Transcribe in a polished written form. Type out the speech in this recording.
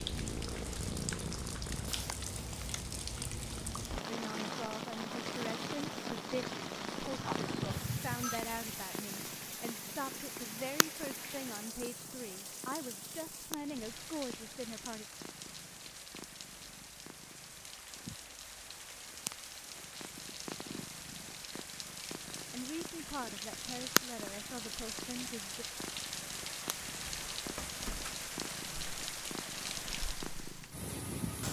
Found that out about me and stopped at the very first thing on page 3. I was just planning a gorgeous dinner party. And reading part of that Paris letter I saw the postman did.